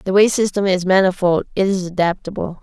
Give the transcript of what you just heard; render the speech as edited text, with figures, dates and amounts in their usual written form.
The way system is manifold, it is adaptable.